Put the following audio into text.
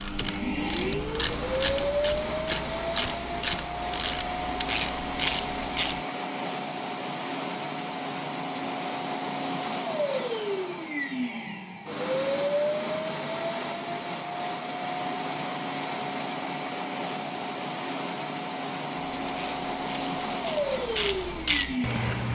(no speech)